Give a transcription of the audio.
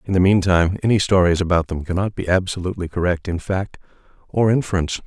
In the meantime, any stories about them cannot be absolutely correct in fact or inference.